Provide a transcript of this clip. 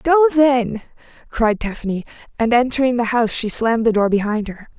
"Go then!" cried Tephany, and entering the house she slammed the door behind her.